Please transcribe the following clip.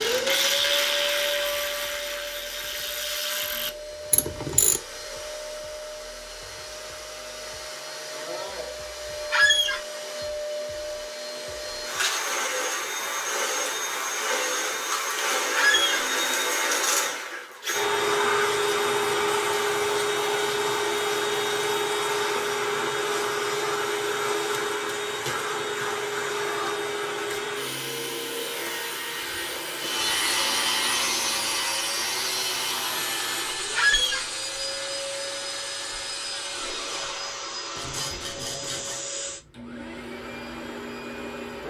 (no speech)